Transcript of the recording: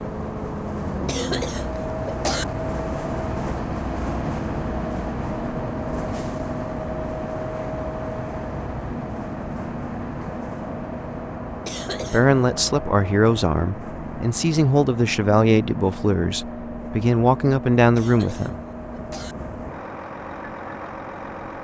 Baron let slip our hero's arm, and seizing hold of the Chevalier de Beaufleurs, began walking up and down the room with him.